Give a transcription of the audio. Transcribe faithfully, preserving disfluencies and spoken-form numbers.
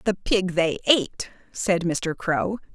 "The pig they ate," said Mister Crow.